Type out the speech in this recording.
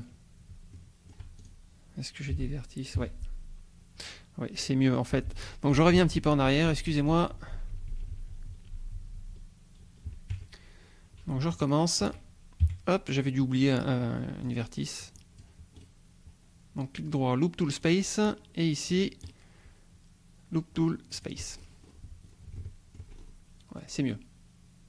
Est-ce que j'ai des vertices? Ouais. Oui, c'est mieux en fait. Donc je reviens un petit peu en arrière, excusez-moi. Donc je recommence. Hop, j'avais dû oublier une vertice. Donc clic droit, Loop Tool Space. Et ici, Loop Tool Space. Ouais, c'est mieux.